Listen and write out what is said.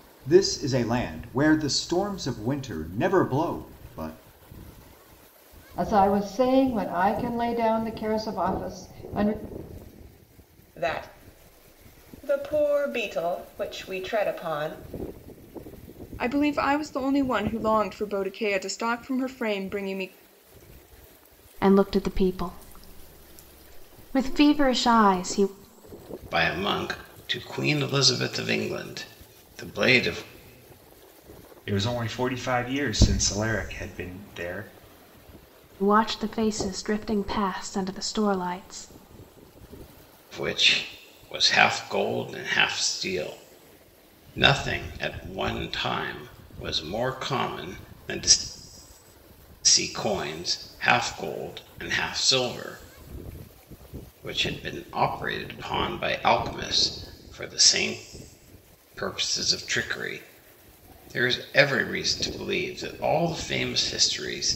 This is a land where the storms of winter never blow, but... As I was saying, when I can lay down the cares of office and... That the poor beetle which we tread upon... I believe I was the only one who longed for Boadicea to stalk from her frame, bringing me... And looked at the people. With feverish eyes he... By a monk to Queen Elizabeth of England, the blade of... It was only 45 years since Alaric had been there. He watched the faces drifting past under the store lights. Which was half gold and half steel. Nothing at one time was more common than to see coins, half gold and half silver, which had been operated upon by alchemists for the same purposes of trickery. There is every reason to believe that all the famous histories